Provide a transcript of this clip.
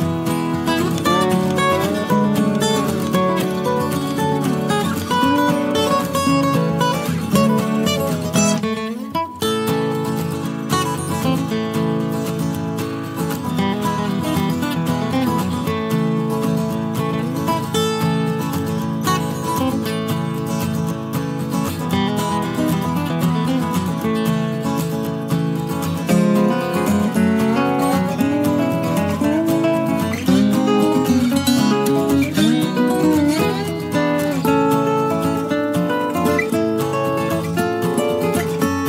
(no speech)